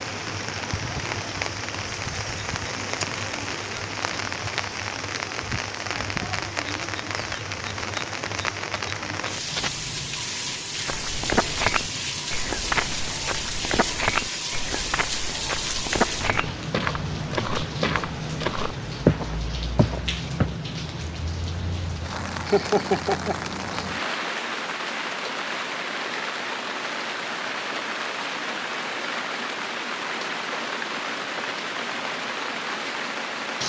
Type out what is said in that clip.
(no speech)